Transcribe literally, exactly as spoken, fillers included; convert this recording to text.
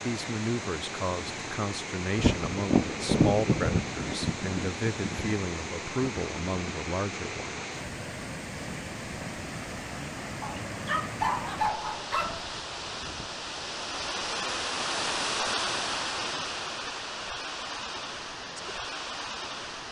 These maneuvers caused consternation among small predators and a vivid feeling of approval among the larger ones.